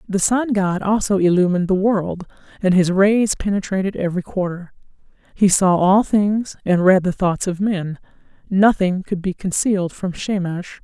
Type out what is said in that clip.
The sun god also illumined the world, and his rays penetrated every quarter. He saw all things and read the thoughts of men. Nothing could be concealed from Shamash,